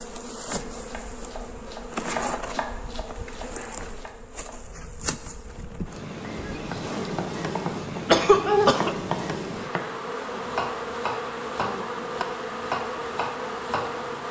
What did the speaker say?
(no speech)